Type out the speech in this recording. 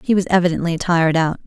He was evidently tired out.